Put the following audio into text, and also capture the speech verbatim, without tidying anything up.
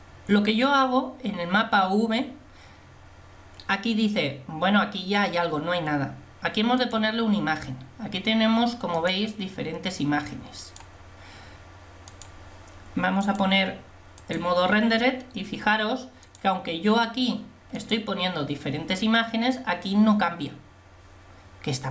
Lo que yo hago en el mapa V, aquí dice, bueno, aquí ya hay algo, no hay nada. Aquí hemos de ponerle una imagen. Aquí tenemos, como veis, diferentes imágenes. Vamos a poner el modo rendered y fijaros que aunque yo aquí estoy poniendo diferentes imágenes, aquí no cambia. Que está